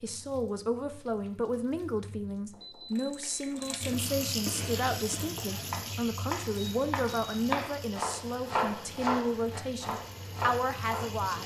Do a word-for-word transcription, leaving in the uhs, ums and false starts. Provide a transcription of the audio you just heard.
His soul was overflowing, but with mingled feelings. No single sensation stood out distinctly. On the contrary, one drove out another in a slow, continual rotation. Hour has arrived.